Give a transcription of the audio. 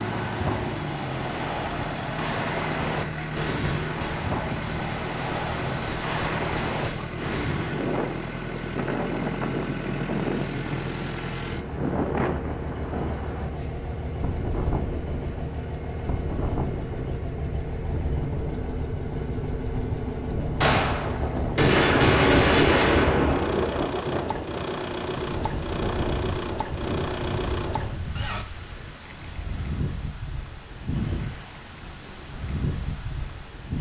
(no speech)